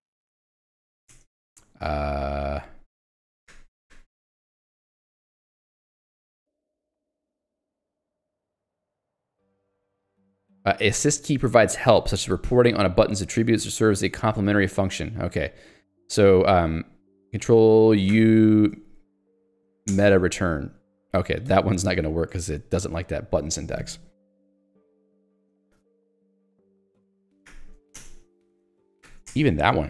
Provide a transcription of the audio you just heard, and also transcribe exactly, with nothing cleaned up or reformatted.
Uh, uh, assist key provides help, such as reporting on a button's attributes, or serves a complementary function. Okay, so um, control U meta return. Okay, that one's not going to work because it doesn't like that button syntax. Even that one